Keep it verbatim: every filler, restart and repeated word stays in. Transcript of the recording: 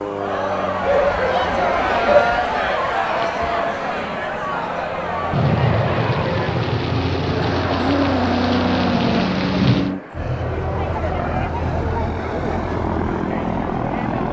(no speech)